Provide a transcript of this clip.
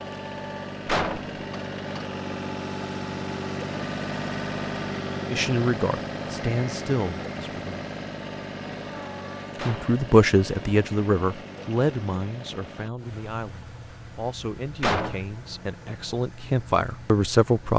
Mission regard. Stand still. Through the bushes at the edge of the river, lead mines are found in the island. Also Indian canes and excellent campfire. There were several